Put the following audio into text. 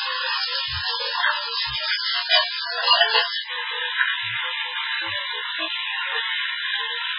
(no speech)